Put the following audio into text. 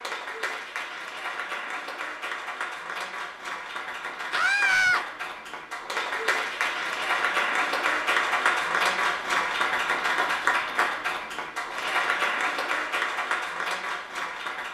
(no speech)